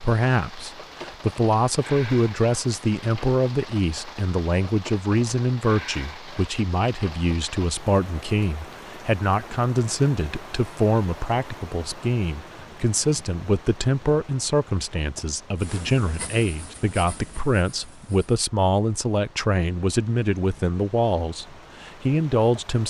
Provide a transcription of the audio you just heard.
Perhaps the philosopher who addresses the Emperor of the East in the language of reason and virtue, which he might have used to a Spartan king, had not condescended to form a practicable scheme consistent with the temper and circumstances of a degenerate age. The Gothic prince, with a small and select train, was admitted within the walls. He indulged himself